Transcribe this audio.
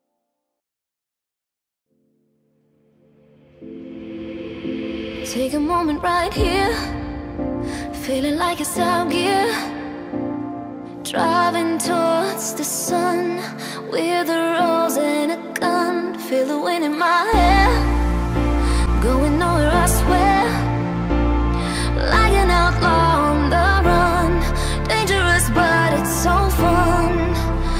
Take a moment right here, feeling like it's out gear, driving towards the sun with a rose and a gun. Feel the wind in my hair, going nowhere I swear, like an outlaw on the run. Dangerous but it's so fun.